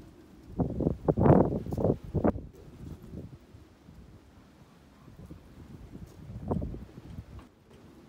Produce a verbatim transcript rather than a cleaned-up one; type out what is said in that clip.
(no speech)